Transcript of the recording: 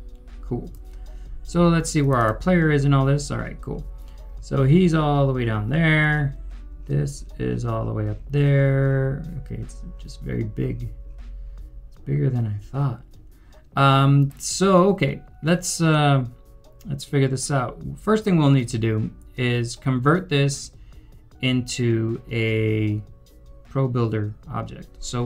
Cool. So let's see where our player is in all this. All right, cool. So he's all the way down there. This is all the way up there. Okay, it's just very big. It's bigger than I thought. So okay, let's figure this out. First thing we'll need to do is convert this into a ProBuilder object. So